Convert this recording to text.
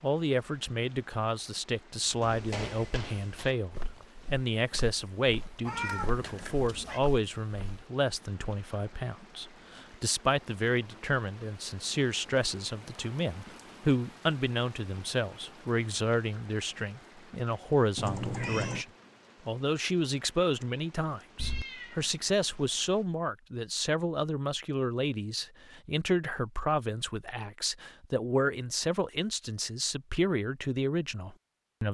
All the efforts made to cause the stick to slide in the open hand failed, and the excess of weight due to the vertical force always remained less than 25 pounds, despite the very determined and sincere stresses of the two men, who, unbeknown to themselves, were exerting their strength in a horizontal direction. Although she was exposed many times, her success was so marked that several other muscular ladies entered her province with acts that were in several instances superior to the original.